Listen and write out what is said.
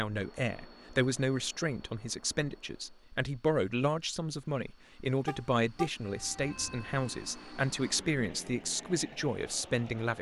no heir, there was no restraint on his expenditures, and he borrowed large sums of money in order to buy additional estates and houses and to experience the exquisite joy of spending lavishly.